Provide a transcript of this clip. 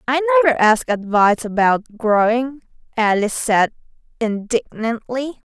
I never ask advice about growing, Alice said indignantly.